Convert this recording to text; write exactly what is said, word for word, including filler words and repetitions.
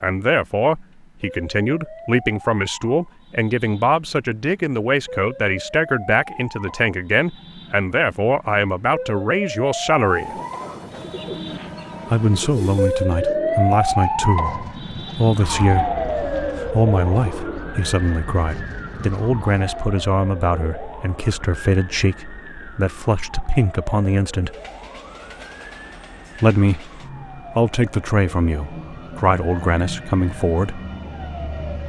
And therefore," he continued, leaping from his stool, and giving Bob such a dig in the waistcoat that he staggered back into the tank again, "and therefore I am about to raise your salary." I've been so lonely tonight, and last night too. All this year. All my life, he suddenly cried. Then old Grannis put his arm about her and kissed her faded cheek, that flushed pink upon the instant. "Let me. I'll take the tray from you," cried old Grannis, coming forward.